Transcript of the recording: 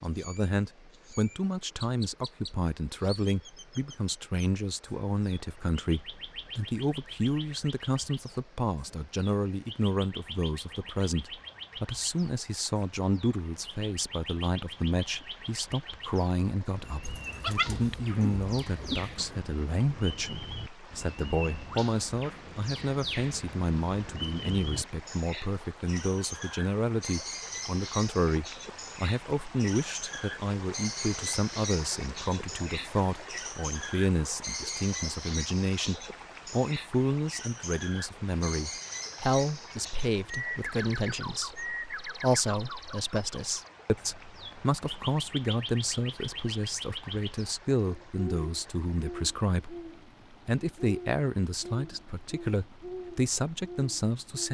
On the other hand, when too much time is occupied in traveling, we become strangers to our native country, and the over-curious in the customs of the past are generally ignorant of those of the present. But as soon as he saw John Doolittle's face by the light of the match, he stopped crying and got up. "I didn't even know that ducks had a language," said the boy. "For myself, I have never fancied my mind to be in any respect more perfect than those of the generality. On the contrary, I have often wished that I were equal to some others in promptitude of thought, or in clearness and distinctness of imagination, or in fullness and readiness of memory." Hell is paved with good intentions. Also, asbestos. It must of course regard themselves as possessed of greater skill than those to whom they prescribe. And if they err in the slightest particular, they subject themselves to